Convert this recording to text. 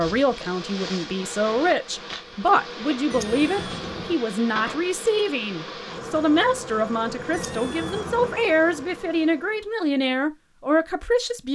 a real count, he wouldn't be so rich. But, would you believe it? He was not receiving. So the master of Monte Cristo gives himself airs befitting a great millionaire or a capricious beauty.